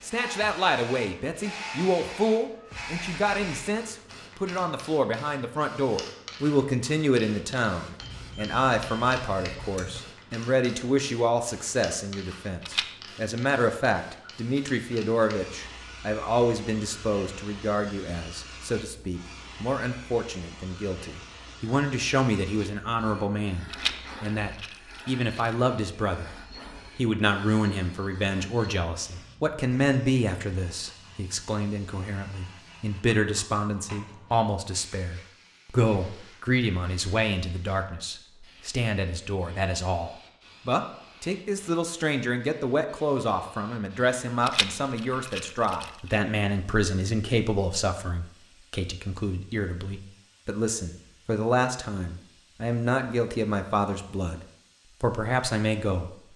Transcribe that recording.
Snatch that light away, Betsy, you old fool. Ain't you got any sense? Put it on the floor behind the front door. We will continue it in the town, and I, for my part, of course, am ready to wish you all success in your defense. As a matter of fact, Dmitri Fyodorovich, I have always been disposed to regard you as, so to speak, more unfortunate than guilty. He wanted to show me that he was an honorable man, and that, even if I loved his brother, he would not ruin him for revenge or jealousy. What can men be after this? He exclaimed incoherently, in bitter despondency, almost despair. Go, greet him on his way into the darkness. Stand at his door, that is all. But take this little stranger and get the wet clothes off from him and dress him up in some of yours that's dry. That man in prison is incapable of suffering, Katie concluded irritably. But listen, for the last time, I am not guilty of my father's blood. For perhaps I may go.